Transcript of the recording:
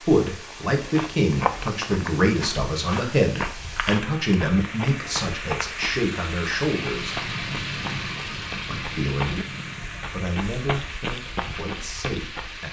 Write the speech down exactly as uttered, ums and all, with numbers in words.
would, like the king, touch the greatest of us on the head, and touching them make such heads shake on their shoulders. My feeling, but I never felt quite safe